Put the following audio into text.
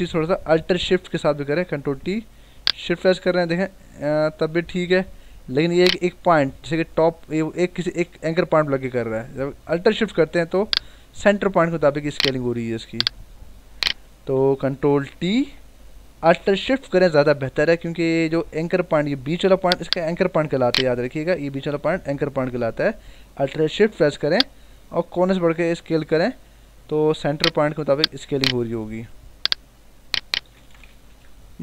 थोड़ा सा alter shift के साथ भी करें, कंट्रोल टी शिफ्ट प्रेस कर रहे हैं देखें तब भी ठीक है। लेकिन ये एक पॉइंट जैसे कि टॉप किसी एक एंकर पॉइंट लगे कर रहा है, जब अल्टर शिफ्ट करते हैं तो सेंटर पॉइंट के मुताबिक स्केलिंग हो रही है इसकी। तो कंट्रोल टी अल्टर शिफ्ट करें ज़्यादा बेहतर है, क्योंकि ये जो एंकर पॉइंट ये बीच वाला पॉइंट इसका एंकर पॉइंट कहलाता है, याद रखिएगा ये बीच वाला पॉइंट एंकर पॉइंट कहलाता है। अल्टर शिफ्ट प्रेस करें और कोने से बढ़ के स्केल करें तो सेंटर पॉइंट के मुताबिक स्केलिंग हो रही होगी।